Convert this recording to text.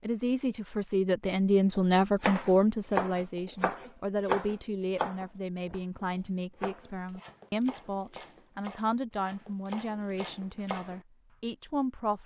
It is easy to foresee that the Indians will never conform to civilization, or that it will be too late whenever they may be inclined to make the experiment. The game is bought and is handed down from one generation to another, each one profiting